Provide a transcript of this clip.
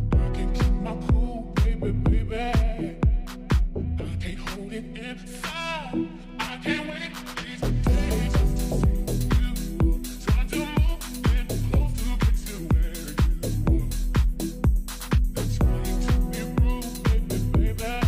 (no speech)